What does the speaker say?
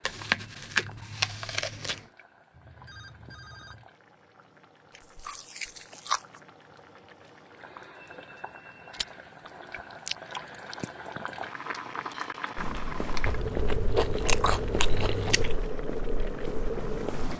(no speech)